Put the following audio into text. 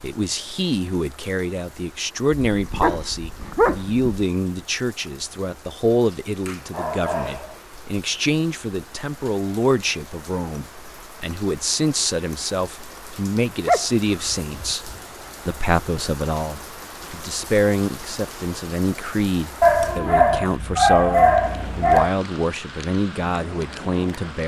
It was he who had carried out the extraordinary policy of yielding the churches throughout the whole of Italy to the government in exchange for the temporal lordship of Rome, and who had since set himself to make it a city of saints. The pathos of it all, the despairing acceptance of any creed that would account for sorrow, the wild worship of any god who had claimed to bear